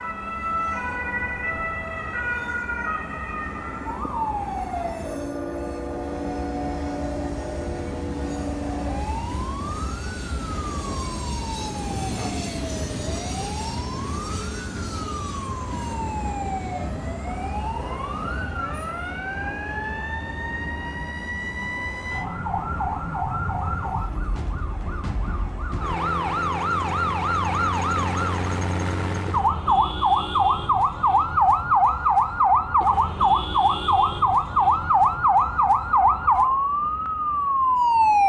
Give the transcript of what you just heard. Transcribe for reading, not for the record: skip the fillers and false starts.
(no speech)